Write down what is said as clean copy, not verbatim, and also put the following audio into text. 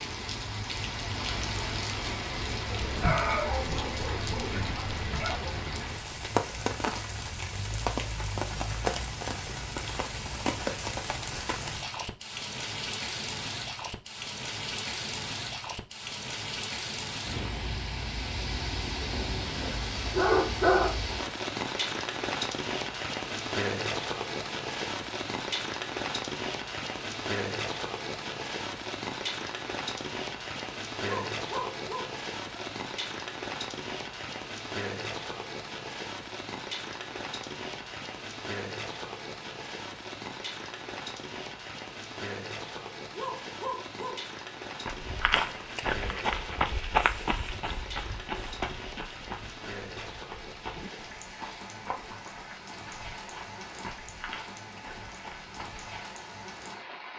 (no speech)